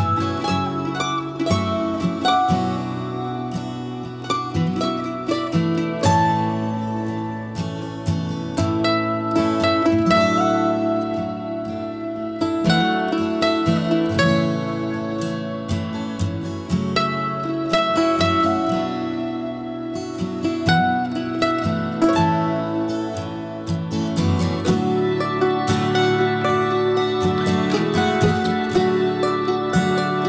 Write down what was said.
(no speech)